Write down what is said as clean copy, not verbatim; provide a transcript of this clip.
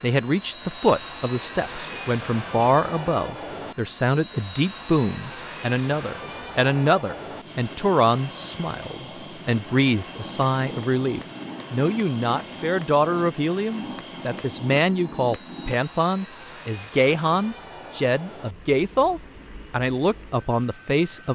They had reached the foot of the steps when from far above there sounded a deep boom, and another, and another, and Turan smiled, and breathed a sigh of relief. "Know you not, fair daughter of Helium, that this man you call Panthon is Gahan, Jed of Gathol?" And I looked upon the face of